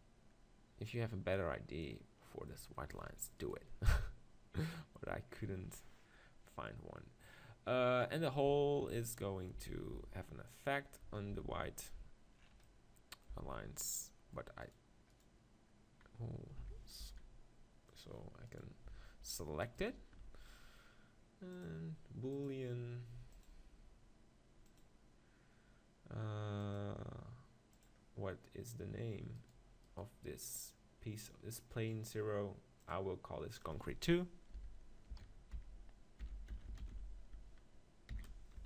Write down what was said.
If you have a better idea for this white lines, do it. But I couldn't find one. And the hole is going to have an effect on the white lines, but so I can select it and Boolean what is the name of this piece of this plane 0? I will call this concrete 2.